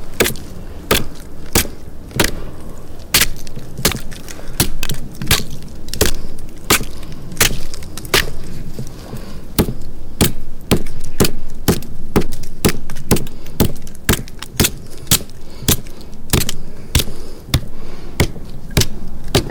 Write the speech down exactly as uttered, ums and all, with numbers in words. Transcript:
(no speech)